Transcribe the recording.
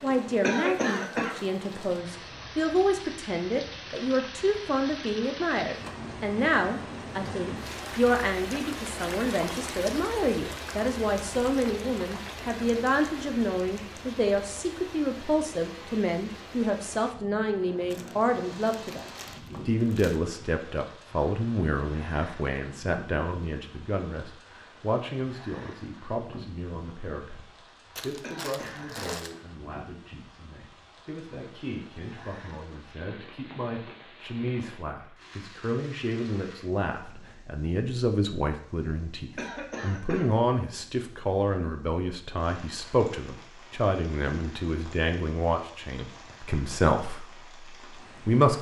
"Why, dear Maggie," she interposed, "you have always pretended that you are too fond of being admired, and now, I think, you are angry because someone ventures to admire you. That is why so many women have the advantage of knowing that they are secretly repulsive to men who have self-denyingly made ardent love to them." Stephen Dedalus stepped up, followed him wearily halfway, and sat down on the edge of the gun-rest, watching him still as he propped his mule on the parapet. Bits of brush in his hair and lathered cheeks in there. "Give us that key, Kinch," Bucknorian said, "to keep my chemise flat." His curling, shaven lips laughed, and the edges of his white, glittering teeth. And putting on his stiff collar and rebellious tie, he spoke to them, chiding them into his dangling watch chain himself. "We must